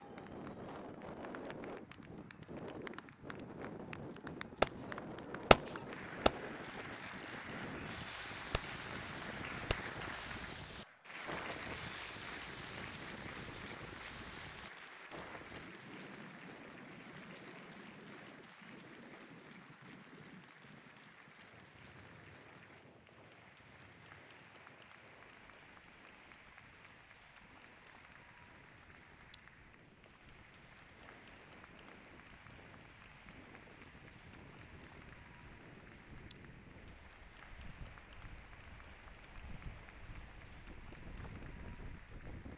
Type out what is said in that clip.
(no speech)